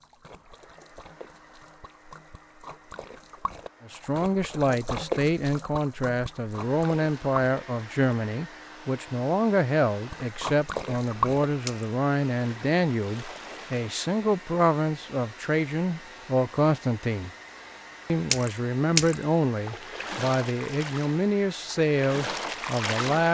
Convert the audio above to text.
The strongest light, the state and contrast of the Roman Empire of Germany, which no longer held, except on the borders of the Rhine and Danube, a single province of Trajan or Constantine, was remembered only by the ignominious sale of the last